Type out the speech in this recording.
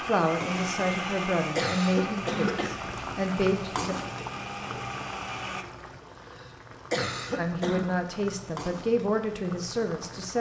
flour in the sight of her brother, and made him cakes, and baked them. He would not taste them, but gave order to his servants to set